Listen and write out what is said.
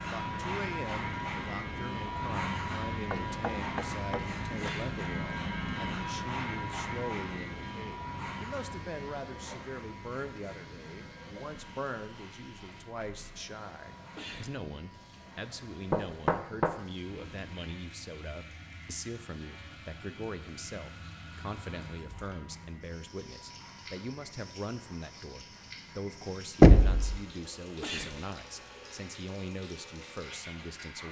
About 2 a.m., the doctor and Carm climb in a tank beside Lieutenant Lepperwell as the machine moves slowly in the cave. He must have been rather severely burned the other day. Once burned is usually twice shy. Has no one, absolutely no one, heard from you of that money you sewed up? Conceal from you that Grigori himself confidently affirms and bears witness that you must have run from that door, though of course he did not see you do so with his own eyes, since he only noticed you first some distance away.